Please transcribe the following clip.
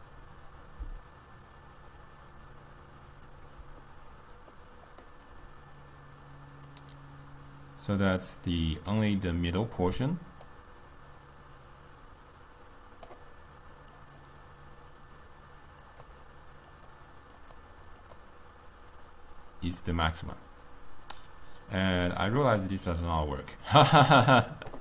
So that's only the middle portion. Is the maximum. And I realize this does not work.